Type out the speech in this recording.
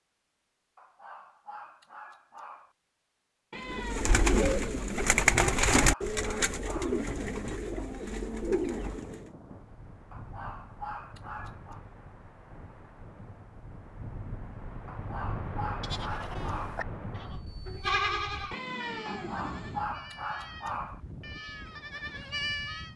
(no speech)